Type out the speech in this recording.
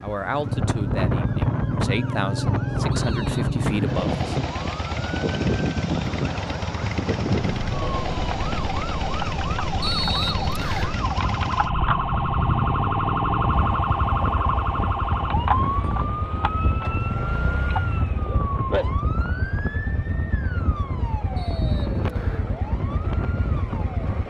Our altitude that evening was 8,650 feet above us.